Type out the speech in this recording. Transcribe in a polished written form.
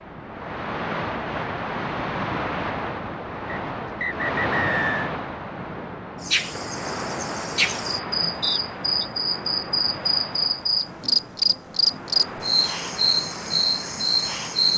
(no speech)